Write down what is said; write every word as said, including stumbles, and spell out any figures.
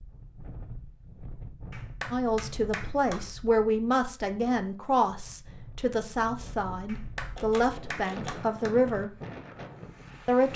miles to the place where we must again cross to the south side, the left bank of the river. The